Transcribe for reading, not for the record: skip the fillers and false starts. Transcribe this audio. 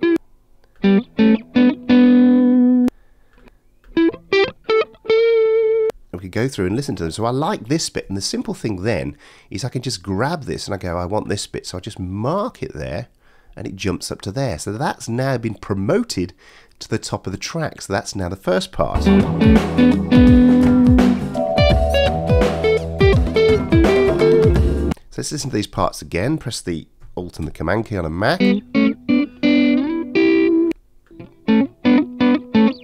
We could go through and listen to them. So I like this bit, and the simple thing then is I can just grab this and I go, I want this bit, so I just mark it there and it jumps up to there. So that's now been promoted to the top of the track. So that's now the first part. So let's listen to these parts again. Press the Alt and the Command key on a Mac.